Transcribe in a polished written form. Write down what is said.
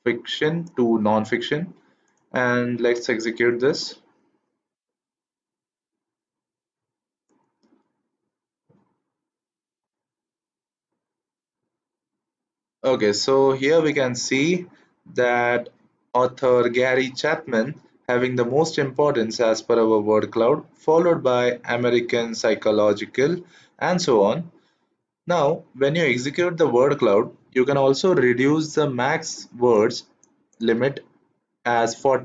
fiction to non-fiction, and let's execute this. Okay, so here we can see that author Gary Chapman having the most importance as per our word cloud, followed by American Psychological, and so on. Now, when you execute the word cloud, you can also reduce the max words limit as 40.